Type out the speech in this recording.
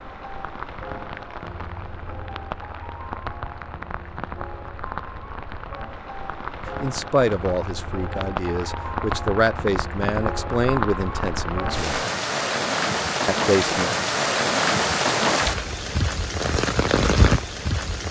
In spite of all his freak ideas, which the rat-faced man explained with intense amusement. Rat-faced man.